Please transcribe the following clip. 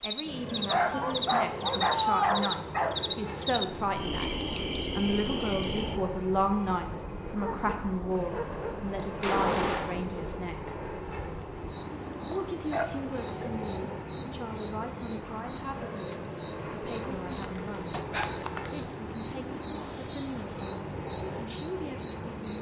Every evening I took its neck with my sharp knife. He is so frightened at it. And the little girl drew forth a long knife from a crack in the wall and let it glide over the reindeer's neck. I will give you a few words from me, which I will write on a dry habit leaf of paper I haven't burned. This you can take to Mother Phineas with, and she will be able to give you